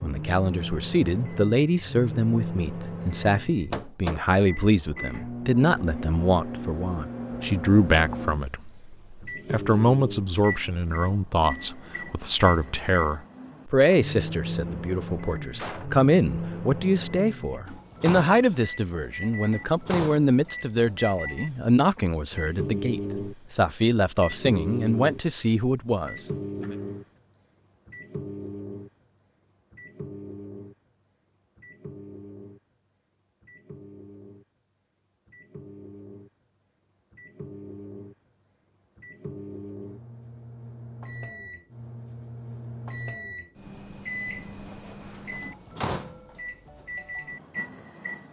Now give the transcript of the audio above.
When the calendars were seated, the ladies served them with meat, and Safie, being highly pleased with them, did not let them want for wine. She drew back from it. After a moment's absorption in her own thoughts, with a start of terror, "Pray, sister," said the beautiful portress, "come in. What do you stay for?" In the height of this diversion, when the company were in the midst of their jollity, a knocking was heard at the gate. Safie left off singing and went to see who it was.